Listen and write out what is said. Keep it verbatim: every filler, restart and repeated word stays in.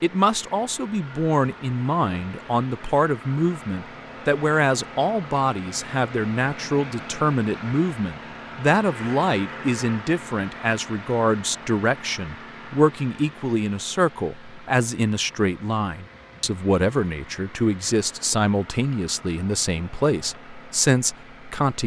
It must also be borne in mind on the part of movement that whereas all bodies have their natural determinate movement, that of light is indifferent as regards direction, working equally in a circle as in a straight line, of whatever nature, to exist simultaneously in the same place, since Kantian